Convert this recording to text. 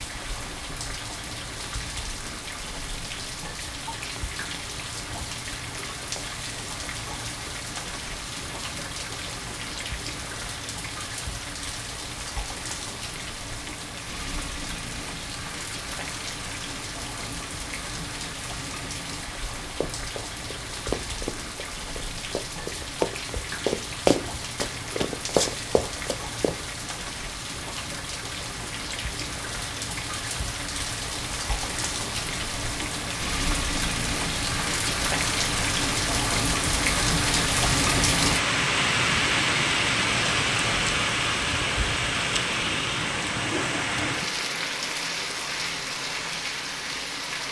(no speech)